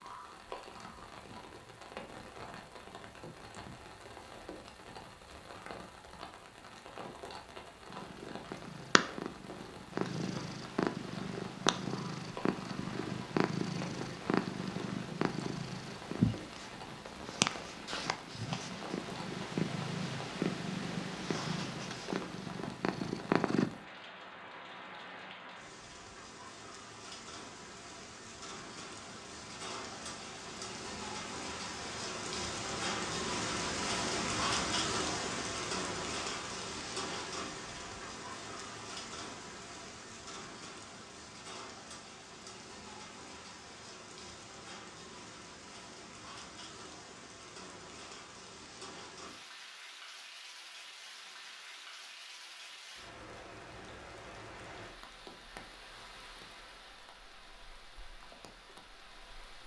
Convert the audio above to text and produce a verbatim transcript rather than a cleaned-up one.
(no speech)